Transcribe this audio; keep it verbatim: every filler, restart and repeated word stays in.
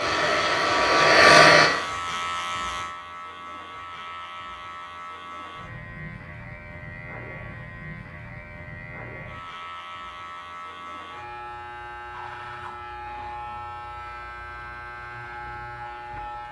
(no speech)